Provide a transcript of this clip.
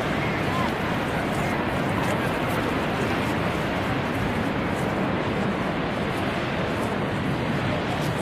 (no speech)